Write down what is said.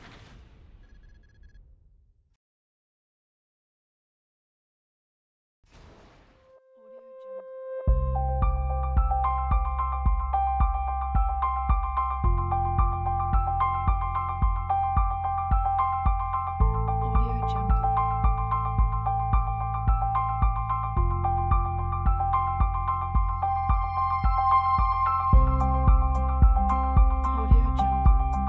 (no speech)